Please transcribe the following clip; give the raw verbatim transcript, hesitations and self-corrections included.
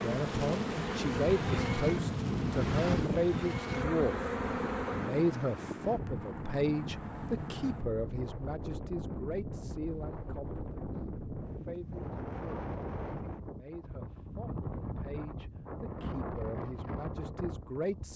Thereupon she laid his toast to her favourite dwarf, and made her fop of a page the keeper of his Majesty's Great Seal and confidence. Favourite four. Made her fop of a page the keeper of his Majesty's Great